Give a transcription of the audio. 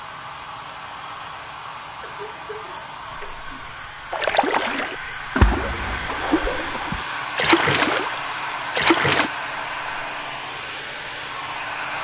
(no speech)